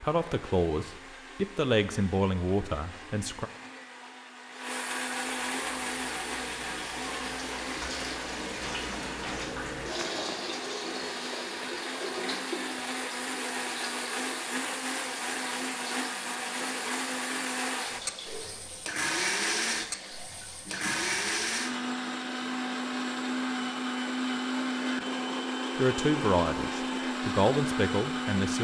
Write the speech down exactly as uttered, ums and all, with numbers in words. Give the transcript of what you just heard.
Cut off the claws, dip the legs in boiling water, then scrub. There are two varieties, the golden speckled and the silver.